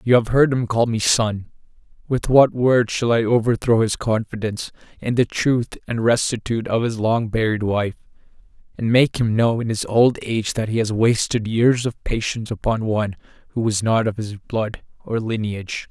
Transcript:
You have heard him call me son. With what words shall I overthrow his confidence in the truth and rectitude of his long-buried wife, and make him know in his old age that he has wasted years of patience upon one who was not of his blood or lineage?